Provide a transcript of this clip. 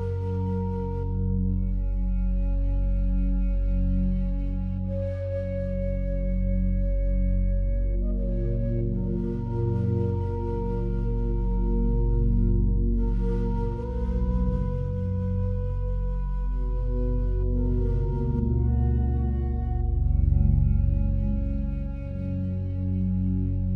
(no speech)